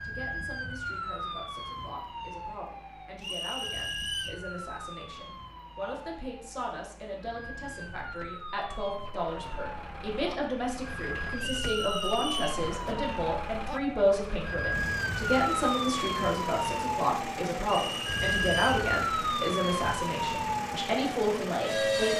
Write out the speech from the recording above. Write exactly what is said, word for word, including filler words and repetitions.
To get in some of these streetcars about six o'clock is a problem, and to get out again is an assassination. One of them paid sawdust in a delicatessen factory at twelve dollars per. A bit of domestic fruit consisting of blonde tresses, a dimple, and three bows of pink ribbon. To get in some of the streetcars about six o'clock is a problem, and to get out again is an assassination, which any fool can lay.